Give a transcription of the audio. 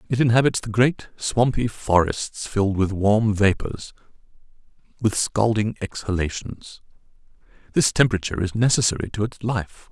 It inhabits the great swampy forests filled with warm vapors, with scalding exhalations. This temperature is necessary to its life.